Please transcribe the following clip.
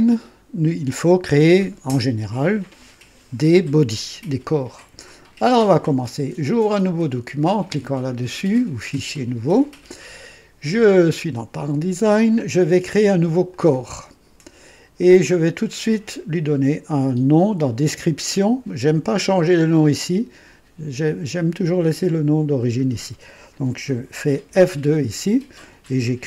il faut créer en général des bodies, des corps. Alors on va commencer. J'ouvre un nouveau document en cliquant là-dessus, ou fichier nouveau. Je suis dans Parent Design, je vais créer un nouveau corps. Et je vais tout de suite lui donner un nom dans description. J'aime pas changer le nom ici, j'aime toujours laisser le nom d'origine ici. Donc je fais F2 ici, et j'écris